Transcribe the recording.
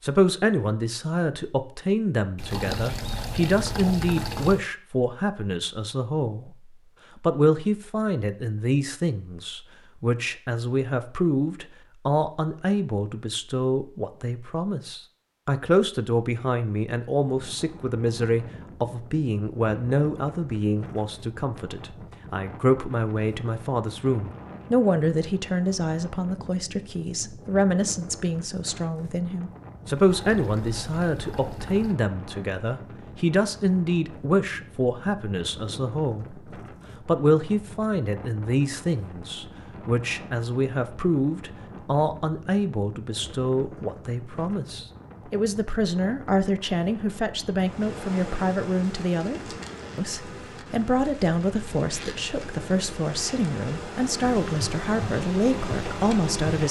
Suppose anyone desire to obtain them together, he does indeed wish for happiness as a whole. But will he find it in these things, which, as we have proved, are unable to bestow what they promise? I closed the door behind me and almost sick with the misery of a being where no other being was to comfort it, I groped my way to my father's room. No wonder that he turned his eyes upon the cloister keys, the reminiscence being so strong within him. Suppose anyone desire to obtain them together, he does indeed wish for happiness as a whole. But will he find it in these things, which, as we have proved, are unable to bestow what they promise? It was the prisoner, Arthur Channing, who fetched the banknote from your private room to the other, and brought it down with a force that shook the first-floor sitting room and startled Mr. Harper, the lay clerk, almost out of his